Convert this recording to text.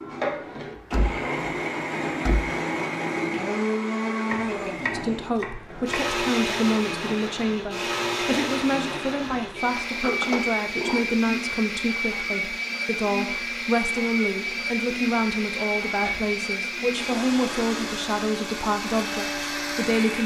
Distant hope, which kept count of the moments within the chamber, but it was measured for them by a fast approaching dread which made the nights come too quickly. The dog, resting on Luke, and looking round him at all the bare places, which for him were filled with the shadows of departed objects, the daily